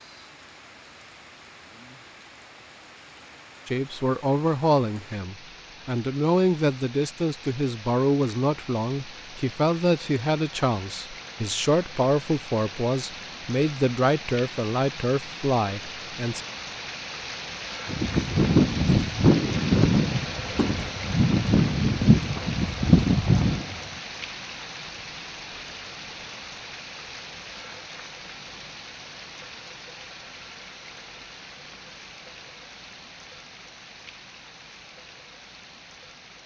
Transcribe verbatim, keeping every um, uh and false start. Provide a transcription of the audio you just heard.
Shapes were overhauling him, and knowing that the distance to his burrow was not long, he felt that he had a chance. His short, powerful forepaws made the dry turf a light turf fly, and